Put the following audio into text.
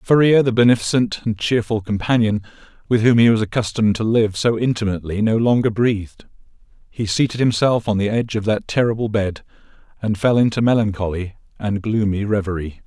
Faria, the beneficent and cheerful companion with whom he was accustomed to live so intimately, no longer breathed. He seated himself on the edge of that terrible bed and fell into melancholy and gloomy reverie.